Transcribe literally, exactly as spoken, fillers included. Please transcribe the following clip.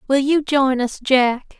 Will you join us, Jack?